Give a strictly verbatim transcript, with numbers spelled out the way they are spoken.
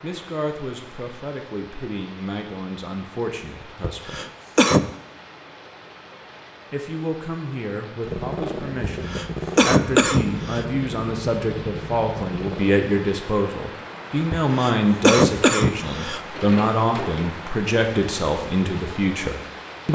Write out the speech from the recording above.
Miss Garth was prophetically pitying Magdalen's unfortunate husband. "If you will come here, with Papa's permission, after tea, my views on the subject of Falkland will be at your disposal." Female mind does occasionally, though not often, project itself into the future.